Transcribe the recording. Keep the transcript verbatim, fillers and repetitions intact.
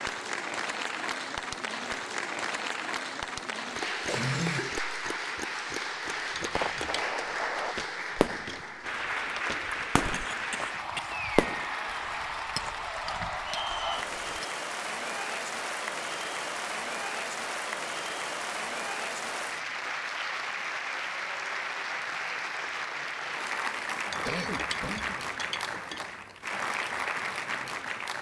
Thank you.